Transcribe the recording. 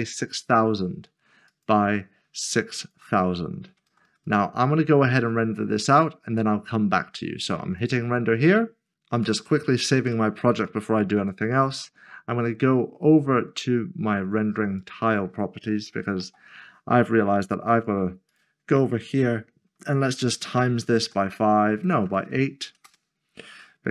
6,000 by 6,000. Now I'm going to go ahead and render this out, and then I'll come back to you. So I'm hitting render here. I'm just quickly saving my project before I do anything else. I'm going to go over to my rendering tile properties because I've realized that I've got to go over here and let's just times this by 5, no, by 8.